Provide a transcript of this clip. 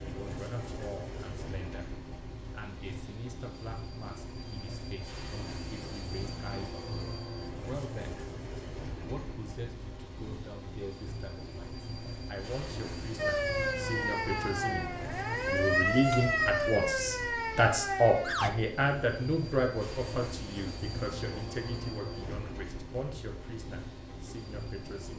Volverá Paul and slender, and a sinister black mask in his face with the green eyes of horror. Well then, what possessed you to go down there this time of night? I want your prisoner, Signor Petrosini. You will release him at once. That's all. I may add that no bribe was offered to you because your integrity was beyond question. Want your prisoner, Signor Petrosini.